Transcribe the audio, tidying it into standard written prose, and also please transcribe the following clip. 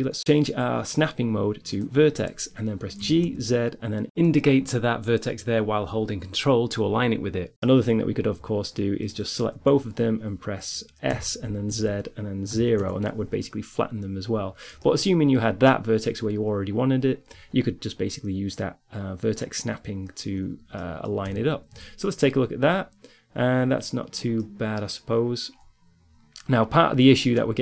Let's change our snapping mode to vertex and then press G, Z, and then indicate to that vertex there while holding Control to align it with it. Another thing that we could of course do is just select both of them and press S and then Z and then 0, and that would basically flatten them as well. But assuming you had that vertex where you already wanted it, you could just basically use that vertex snapping to align it up. So let's take a look at that, and that's not too bad, I suppose. Now, part of the issue that we're